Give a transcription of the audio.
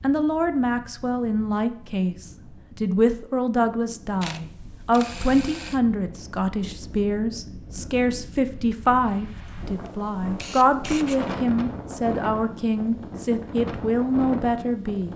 And the Lord Maxwell in like case did with Earl Douglas die. Of 20,000 Scottish spears, scarce 55 did fly. God be with him, said our king, sith it will no better be.